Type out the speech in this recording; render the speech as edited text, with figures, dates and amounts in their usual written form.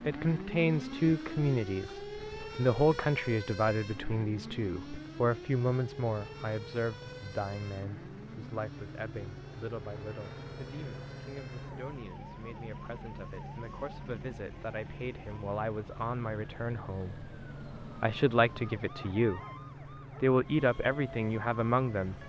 It contains 2 communities, and the whole country is divided between these 2. For a few moments more, I observed the dying man, whose life was ebbing, little by little. Cadmus, king of the Sidonians, made me a present of it in the course of a visit that I paid him while I was on my return home. I should like to give it to you. They will eat up everything you have among them,